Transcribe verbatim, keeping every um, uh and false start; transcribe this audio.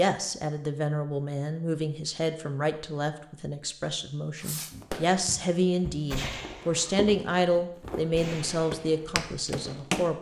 "Yes," added the venerable man, moving his head from right to left with an expressive motion. "Yes, heavy indeed, for standing idle, they made themselves the accomplices of a horrible